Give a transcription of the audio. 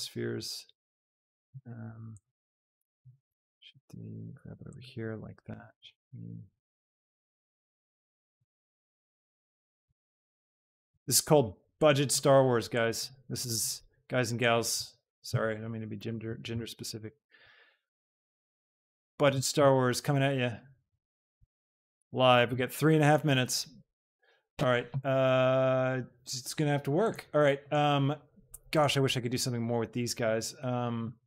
spheres. Should grab it over here like that. This is called budget Star Wars, guys. This is guys and gals. Sorry, I don't mean to be gender specific. Budget Star Wars coming at you live. We got 3.5 minutes. All right, it's gonna have to work. All right. Gosh, I wish I could do something more with these guys.